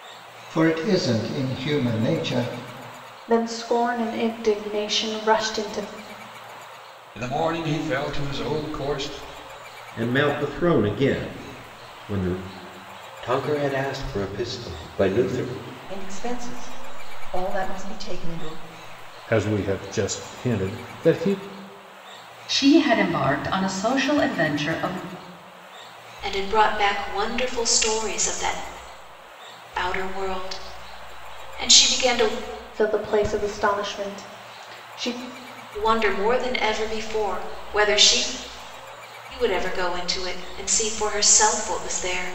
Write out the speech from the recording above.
For it isn't in human nature. Then scorn and indignation rushed into me. In the morning he fell to his old course, and mount the throne again. When Tonker had asked for a pistol by Luther. And expenses. All that must be taken into account. As we have just hinted, that she had embarked on a social adventure and had brought back wonderful stories of that outer world. And she began to fill the place of astonishment. She wondered more than ever before whether she would ever go into it and see for herself what was there.